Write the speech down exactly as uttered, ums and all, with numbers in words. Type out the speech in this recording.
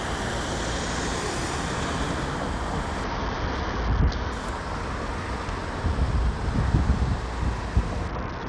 (no speech)